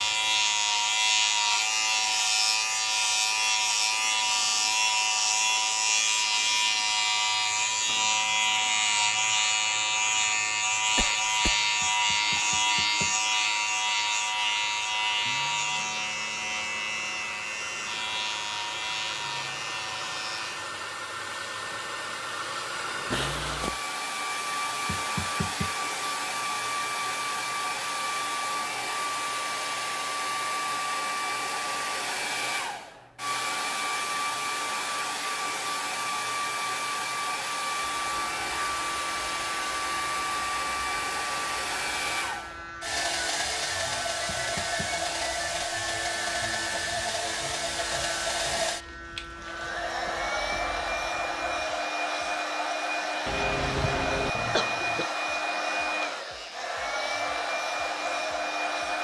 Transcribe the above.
(no speech)